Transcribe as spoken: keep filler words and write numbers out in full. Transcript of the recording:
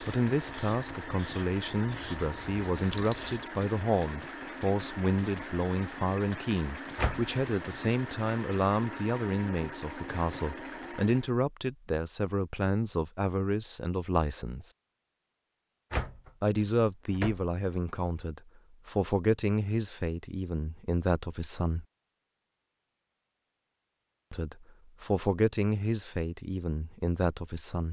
But in this task of consolation, Dubercy was interrupted by the horn, hoarse-winded, blowing far and keen, which had at the same time alarmed the other inmates of the castle, and interrupted their several plans of avarice and of license. I deserved the evil I have encountered, for forgetting his fate even in that of his son. For forgetting his fate even in that of his son.